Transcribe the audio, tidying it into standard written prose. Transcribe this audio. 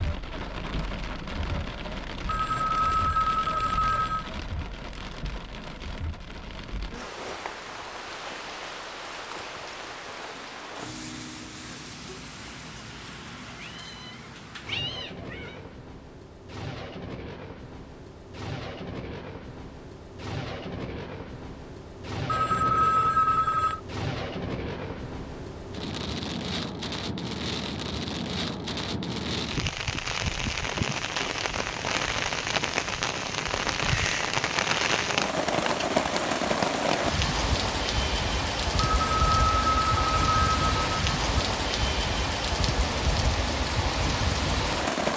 (no speech)